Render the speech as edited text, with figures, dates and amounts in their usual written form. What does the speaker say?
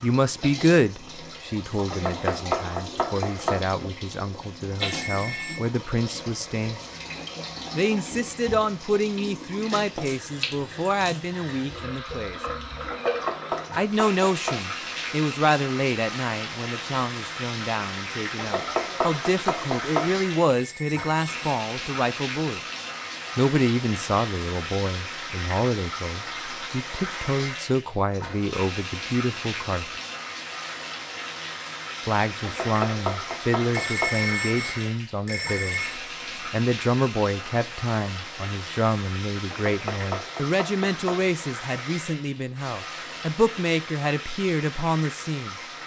"You must be good," she told him a dozen times before he set out with his uncle to the hotel where the Prince was staying. "They insisted on putting me through my paces before I'd been a week in the place. I'd no notion, it was rather late at night when the challenge was thrown down and taken up, how difficult it really was to hit a glass ball with a rifle bullet." Nobody even saw the little boy in holiday clothes. He tiptoed so quietly over the beautiful carpet. Flags were flying, fiddlers were playing gay tunes on their fiddles, and the drummer boy kept time on his drum and made a great noise. The regimental races had recently been held. A bookmaker had appeared upon the scene.